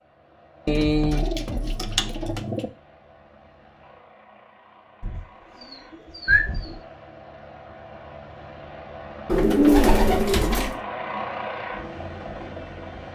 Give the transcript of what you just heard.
(no speech)